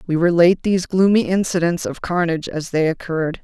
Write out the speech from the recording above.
We relate these gloomy incidents of carnage as they occurred.